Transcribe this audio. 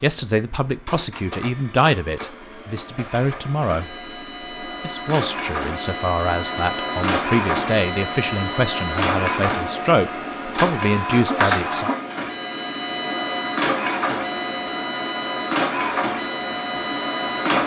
Yesterday the public prosecutor even died of it. It is to be buried tomorrow. This was true insofar as that, on the previous day, the official in question had had a fatal stroke, probably induced by the excitement.